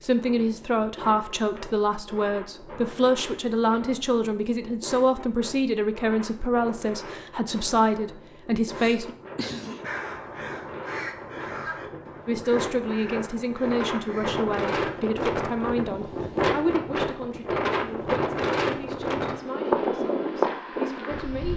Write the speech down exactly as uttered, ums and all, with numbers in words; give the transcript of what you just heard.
Something in his throat half choked the last words. The flush which had alarmed his children because it had so often preceded a recurrence of paralysis had subsided, and his face He was still struggling against his inclination to rush away. He had fixed her mind on. I wouldn't wish to contradict him, but he's changed his mind, it seems. He's forgotten me.